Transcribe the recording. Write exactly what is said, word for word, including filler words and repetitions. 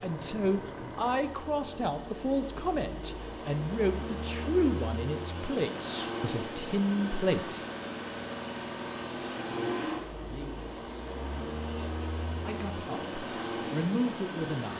And so I crossed out the false comment and wrote the true one in its place. It was a tin plate. I got up, removed it with a knife.